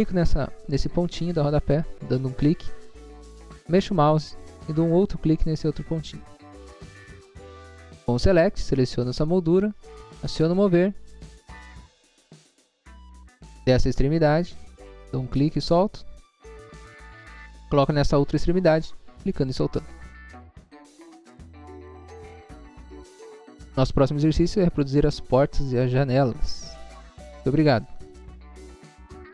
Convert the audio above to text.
Clico nesse pontinho da rodapé, dando um clique, mexo o mouse e dou um outro clique nesse outro pontinho. Com o Select, seleciono essa moldura, aciono mover, dessa extremidade, dou um clique e solto, coloco nessa outra extremidade, clicando e soltando. Nosso próximo exercício é reproduzir as portas e as janelas. Muito obrigado.